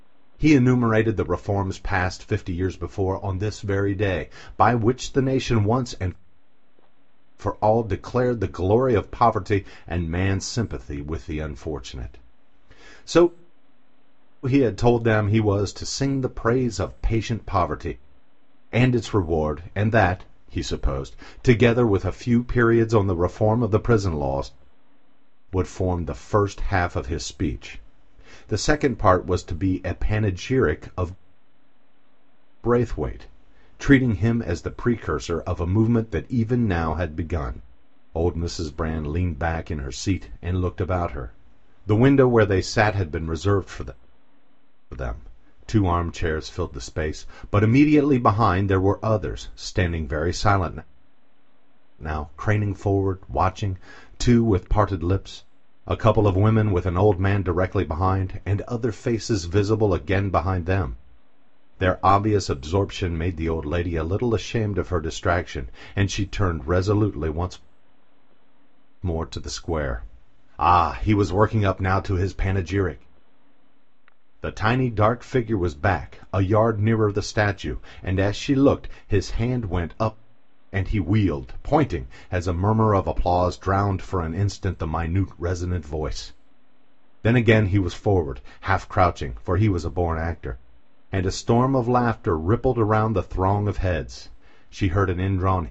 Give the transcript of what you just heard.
He enumerated the reforms passed 50 years before on this very day, by which the nation once and for all declared the glory of poverty and man's sympathy with the unfortunate. So he had told them he was to sing the praise of patient poverty and its reward, and that, he supposed, together with a few periods on the reform of the prison laws, would form the first half of his speech. The second part was to be a panegyric of Braithwaite, treating him as the precursor of a movement that even now had begun. Old Mrs. Brand leaned back in her seat and looked about her. The window where they sat had been reserved for them. 2 armchairs filled the space, but immediately behind there were others, standing very silent now, craning forward, watching, 2 with parted lips, a couple of women with an old man directly behind, and other faces visible again behind them. Their obvious absorption made the old lady a little ashamed of her distraction, and she turned resolutely once more to the square. Ah, he was working up now to his panegyric. The tiny dark figure was back, a yard nearer the statue, and as she looked, his hand went up and he wheeled, pointing, as a murmur of applause drowned for an instant the minute resonant voice. Then again he was forward, half crouching, for he was a born actor, and a storm of laughter rippled around the throng of heads. She heard an indrawn